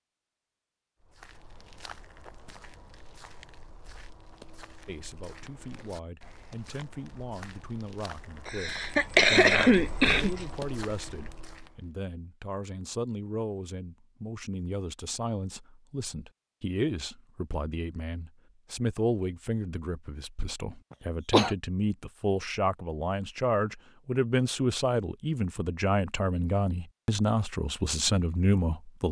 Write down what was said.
Space about 2 feet wide and 10 feet long between the rock and the cliff. The little party rested, and then Tarzan suddenly rose and, motioning the others to silence, listened. "He is," replied the ape-man. Smith Oldwig fingered the grip of his pistol. To have attempted to meet the full shock of a lion's charge would have been suicidal even for the giant Tarmangani. His nostrils was the scent of Numa, the